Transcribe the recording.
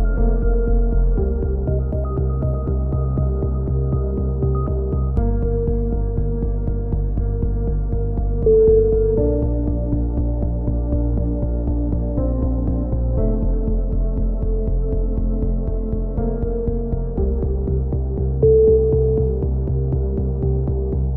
(no speech)